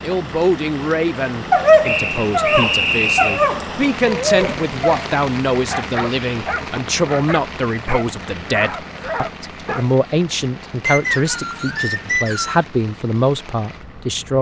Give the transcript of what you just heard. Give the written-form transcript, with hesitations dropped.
Ill-boding raven, interposed Peter fiercely, be content with what thou knowest of the living, and trouble not the repose of the dead. But the more ancient and characteristic features of the place had been, for the most part, destroyed.